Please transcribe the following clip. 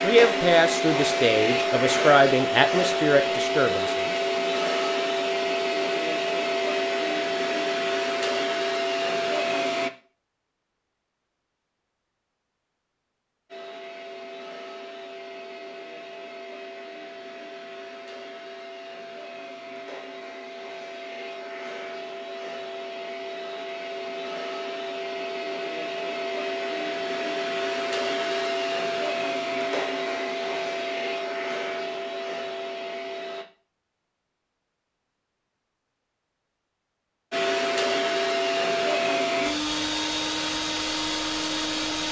We have passed through the stage of ascribing atmospheric disturbances